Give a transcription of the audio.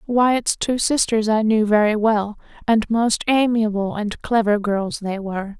Wyatt's two sisters I knew very well, and most amiable and clever girls they were.